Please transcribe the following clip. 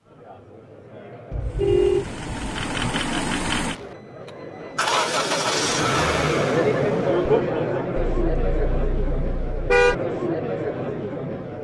(no speech)